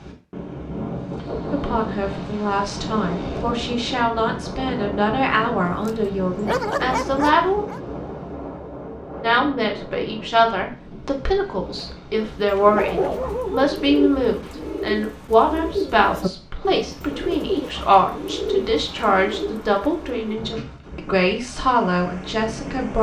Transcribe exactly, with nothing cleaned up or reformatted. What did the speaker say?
upon her for the last time, for she shall not spend another hour under your roof. As the level now met by each other, the pinnacles, if there were any, must be removed, and water spouts placed between each arch to discharge the double drainage of Grace Hollow and Jessica